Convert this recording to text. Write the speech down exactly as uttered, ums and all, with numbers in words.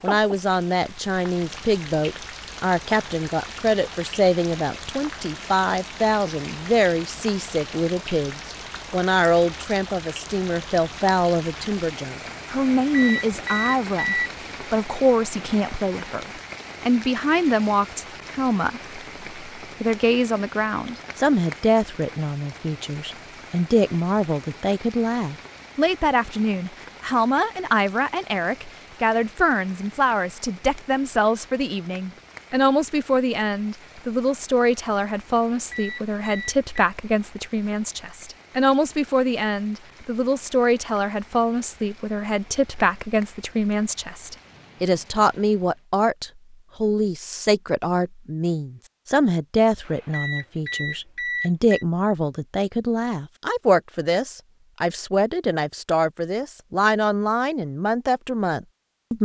When I was on that Chinese pig boat, our captain got credit for saving about twenty-five thousand very seasick little pigs when our old tramp of a steamer fell foul of a timber junk. Her name is Ira, but of course you can't play with her. And behind them walked Helma, with her gaze on the ground. Some had death written on their features, and Dick marveled that they could laugh. Late that afternoon, Helma and Ira and Eric gathered ferns and flowers to deck themselves for the evening. And almost before the end, the little storyteller had fallen asleep with her head tipped back against the tree man's chest. And almost before the end, the little storyteller had fallen asleep with her head tipped back against the tree man's chest. It has taught me what art, holy, sacred art, means. Some had death written on their features, and Dick marveled that they could laugh. I've worked for this. I've sweated and I've starved for this, line on line and month after month.